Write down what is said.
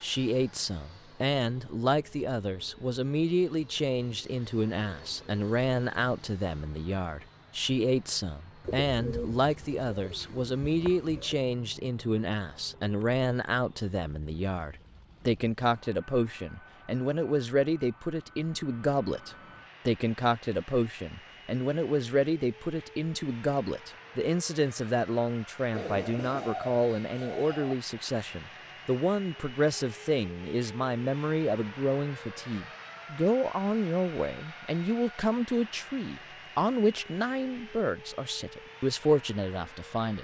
She ate some, and, like the others, was immediately changed into an ass, and ran out to them in the yard. She ate some, and, like the others, was immediately changed into an ass, and ran out to them in the yard. They concocted a potion, and when it was ready they put it into a goblet. They concocted a potion, and when it was ready they put it into a goblet. The incidents of that long tramp I do not recall in any orderly succession. The one progressive thing is my memory of a growing fatigue. Go on your way, and you will come to a tree on which 9 birds are sitting. He was fortunate enough to find it.